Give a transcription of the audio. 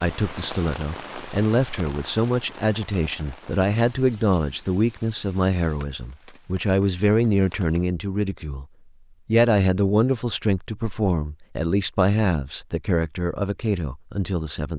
I took the stiletto, and left her with so much agitation that I had to acknowledge the weakness of my heroism, which I was very near turning into ridicule. Yet I had the wonderful strength to perform, at least by halves, the character of a Cato until the 7th